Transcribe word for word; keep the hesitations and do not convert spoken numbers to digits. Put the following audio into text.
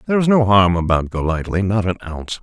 There was no harm about Golightly, not an ounce.